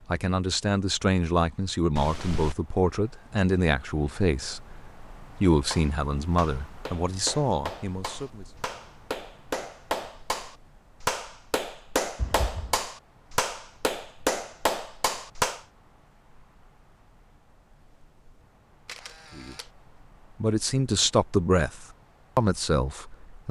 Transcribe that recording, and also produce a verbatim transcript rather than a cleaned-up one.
I can understand the strange likeness you remarked in both the portrait and in the actual face. You have seen Helen's mother, and what he saw, he most certainly saw. But it seemed to stop the breath from itself.